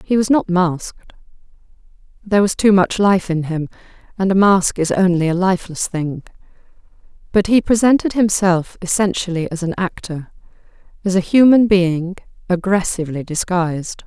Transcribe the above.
He was not masked. There was too much life in him, and a mask is only a lifeless thing. But he presented himself essentially as an actor, as a human being aggressively disguised.